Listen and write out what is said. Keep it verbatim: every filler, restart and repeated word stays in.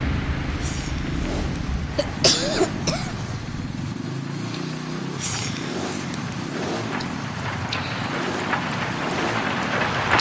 (no speech)